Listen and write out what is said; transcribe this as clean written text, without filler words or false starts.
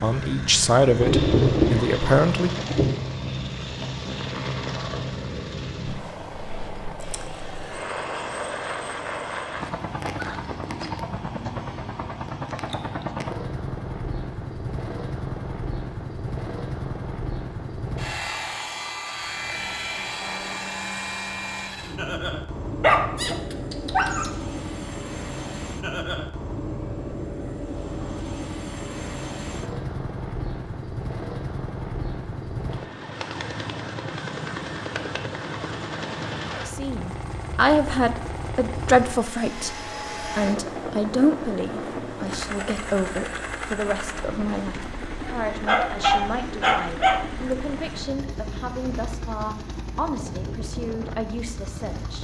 on each side of it in the apparently. I have had a dreadful fright, and I don't believe I shall get over it for the rest of my life. Encouragement as she might derive from the conviction of having thus far honestly pursued a useless search.